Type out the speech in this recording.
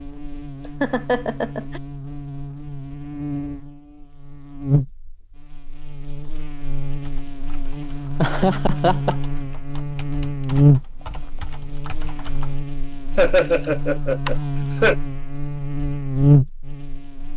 (no speech)